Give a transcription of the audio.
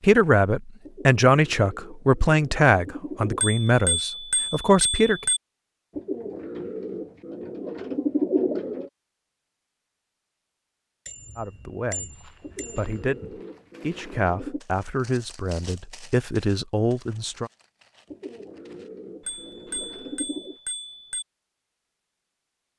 Peter Rabbit and Johnny Chuck were playing tag on the green meadows. Of course, Peter out of the way, but he didn't. Each calf, after it is branded, if it is old and strong,